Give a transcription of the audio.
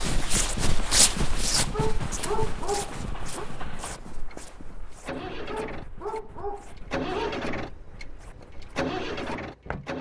(no speech)